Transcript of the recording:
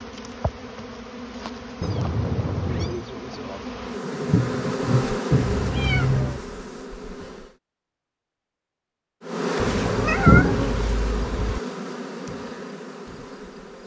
(no speech)